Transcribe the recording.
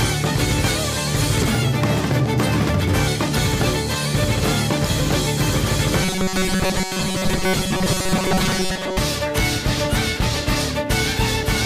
(no speech)